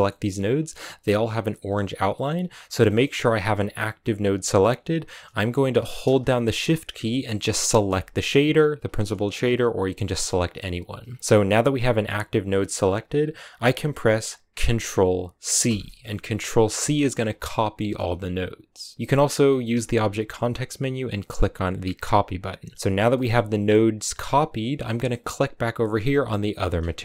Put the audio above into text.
select these nodes, they all have an orange outline. So to make sure I have an active node selected, I'm going to hold down the Shift key and just select the shader, the principled shader, or you can just select anyone. So now that we have an active node selected, I can press Control-C, and Control-C is going to copy all the nodes. You can also use the object context menu and click on the copy button. So now that we have the nodes copied, I'm going to click back over here on the other material.